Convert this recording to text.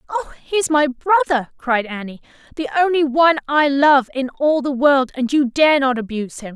"Oh, he's my brother," cried Annie, "the only one I love in all the world, and you dare not abuse him."